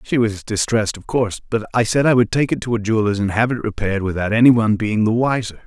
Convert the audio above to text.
She was distressed, of course, but I said I would take it to a jeweler's and have it repaired without anyone being the wiser.